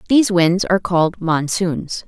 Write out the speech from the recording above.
These winds are called monsoons.